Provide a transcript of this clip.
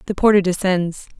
The porter descends.